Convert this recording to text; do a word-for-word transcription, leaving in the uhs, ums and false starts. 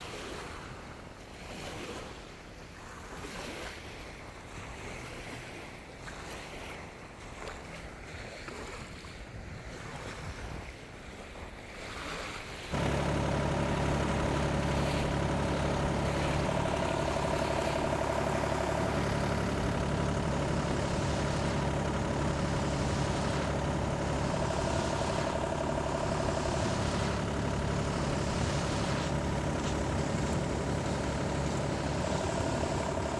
(no speech)